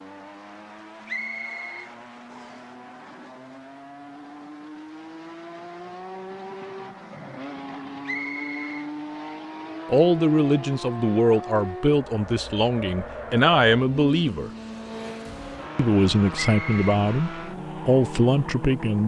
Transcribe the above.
All the religions of the world are built on this longing, and I am a believer. There was an excitement about it, all philanthropic and